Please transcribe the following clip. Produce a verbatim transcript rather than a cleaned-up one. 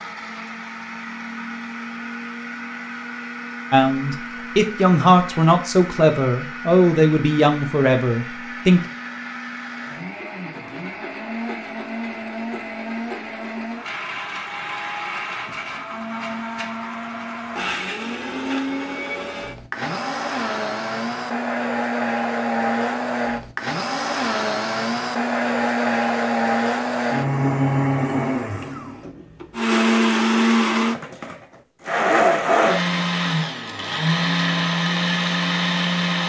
And if young hearts were not so clever, oh, they would be young forever. Think.